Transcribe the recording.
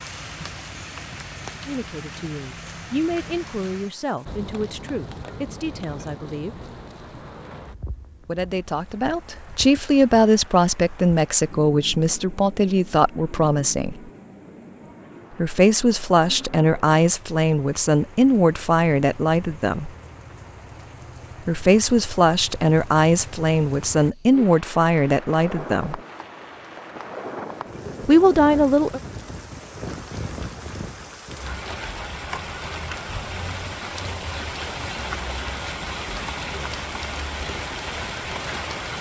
communicated to you. You made inquiry yourself into its truth, its details, I believe. What had they talked about? Chiefly about his prospect in Mexico, which Mr. Pontellier thought were promising. Her face was flushed and her eyes flamed with some inward fire that lighted them. Her face was flushed and her eyes flamed with some inward fire that lighted them. We will dine a little...